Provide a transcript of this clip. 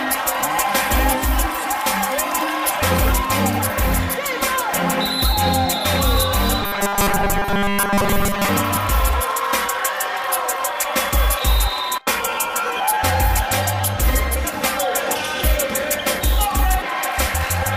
(no speech)